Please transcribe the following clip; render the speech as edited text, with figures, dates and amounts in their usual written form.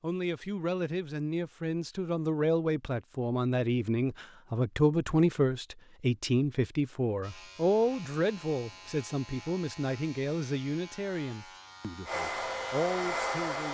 Only a few relatives and near friends stood on the railway platform on that evening of October 21st, 1854. "Oh, dreadful," said some people. "Miss Nightingale is a Unitarian." All silver